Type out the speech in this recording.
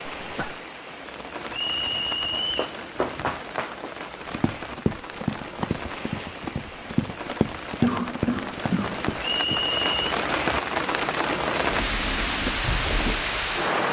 (no speech)